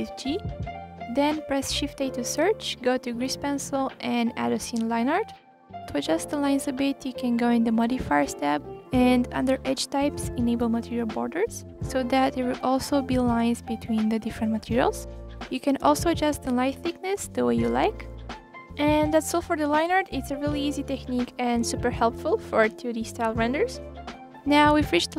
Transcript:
G. Then press Shift A to search, go to Grease Pencil and add a scene line art. To adjust the lines a bit, you can go in the Modifiers tab and under Edge Types, enable Material Borders so that there will also be lines between the different materials. You can also adjust the line thickness the way you like. And that's all for the line art. It's a really easy technique and super helpful for 2D style renders. Now we've reached the